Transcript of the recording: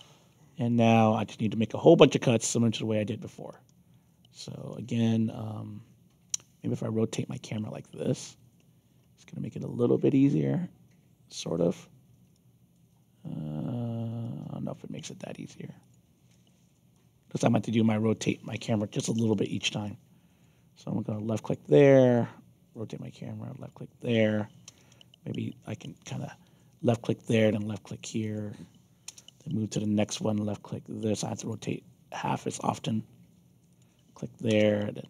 And now I just need to make a whole bunch of cuts similar to the way I did before. So again, maybe if I rotate my camera like this, it's going to make it a little bit easier, sort of. I don't know if it makes it that easier. Because I might have to do rotate my camera just a little bit each time. So I'm going to left click there, rotate my camera, left click there. Maybe I can kind of left click there, then left click here. Then move to the next one, left click this. I have to rotate half as often. Click there, then